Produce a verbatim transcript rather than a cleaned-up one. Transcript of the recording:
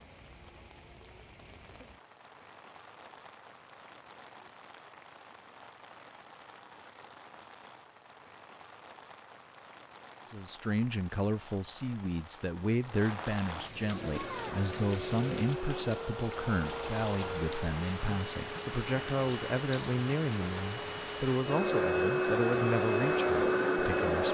Of strange and colorful seaweeds that waved their banners gently, as though some imperceptible current dallied with them in passing. The projectile was evidently nearing the moon, but it was also evident that it would never reach her particular